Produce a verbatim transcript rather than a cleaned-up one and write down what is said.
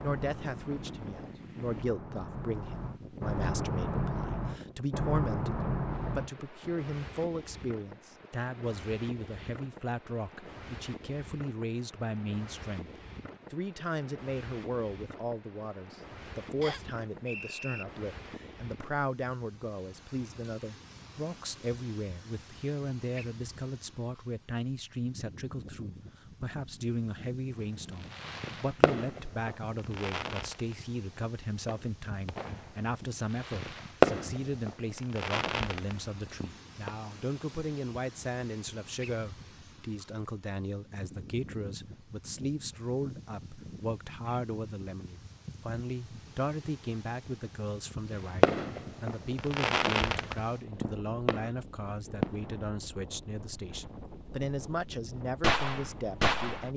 Nor death hath reached him yet, nor guilt doth bring him, my master made reply, to be tormented, but to procure him full experience. Tad was ready with a heavy flat rock, which he carefully raised by main strength. Three times it made her whirl with all the waters. The fourth time it made the stern uplift, and the prow downward go, as pleased another. Rocks everywhere, with here and there a discolored spot where tiny streams had trickled through, perhaps during a heavy rainstorm. Butler leapt back out of the way, but Stacy recovered himself in time, and after some effort, succeeded in placing the rock on the limbs of the tree. "Now, don't go putting in white sand instead of sugar," teased Uncle Daniel, as the caterers, with sleeves rolled up, worked hard over the lemonade. Finally, Dorothy came back with the girls from their ride, and the people were beginning to crowd into the long line of cars that waited on a switch near the station. But inasmuch as never from this depth did any